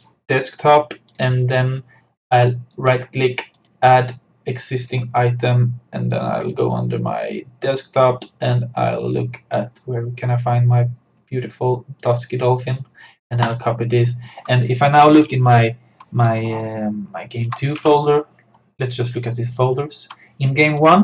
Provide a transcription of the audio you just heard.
desktop, and then I'll right click, add existing item, and then I'll go under my desktop and I'll look at where can I find my beautiful dusky dolphin, and I'll copy this. And if I now look in my game 2 folder, let's just look at these folders. In game 1